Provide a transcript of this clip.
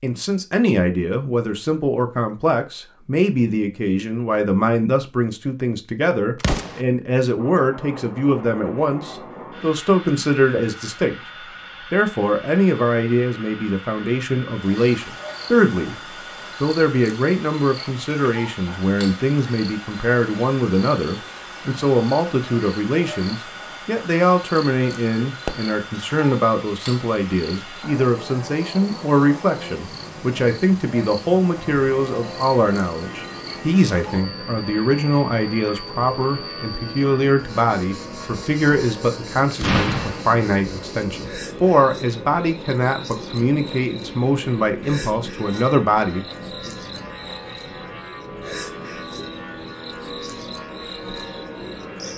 And since any idea, whether simple or complex, may be the occasion why the mind thus brings two things together, and as it were takes a view of them at once, though still considered as distinct. Therefore, any of our ideas may be the foundation of relation. Thirdly, though there be a great number of considerations wherein things may be compared one with another, and so a multitude of relations, yet they all terminate in, and are concerned about those simple ideas, either of sensation or reflection, which I think to be the whole materials of all our knowledge. These, I think, are the original ideas proper and peculiar to body, for figure is but the consequence of finite extension. For, as body cannot but communicate its motion by impulse to another body,